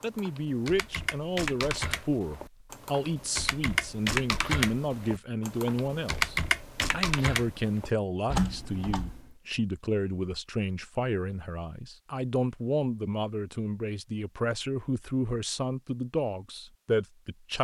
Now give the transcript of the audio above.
Let me be rich and all the rest poor. I'll eat sweets and drink cream and not give any to anyone else. I never can tell lies to you, she declared with a strange fire in her eyes. I don't want the mother to embrace the oppressor who threw her son to the dogs, that the child